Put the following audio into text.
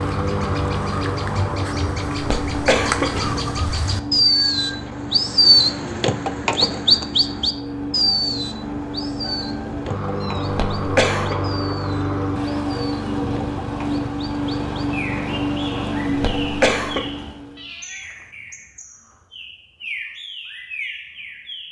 (no speech)